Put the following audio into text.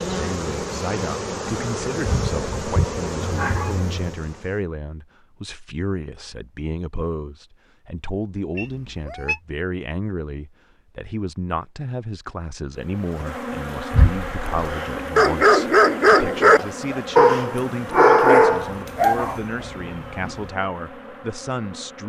Zidon, who considered himself quite the magical enchanter in Fairyland, was furious at being opposed, and told the old enchanter, very angrily, that he was not to have his classes anymore and must leave the college at once. Picture to see the children building toy castles on the floor of the nursery in Castle Tower. The sun streamed